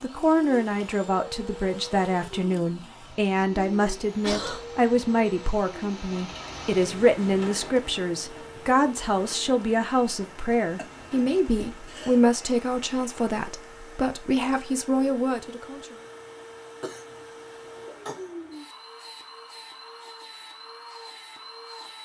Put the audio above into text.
The coroner and I drove out to the bridge that afternoon, and I must admit I was mighty poor company. It is written in the scriptures, God's house shall be a house of prayer. It may be. We must take our chance for that. But we have his royal word to the contrary.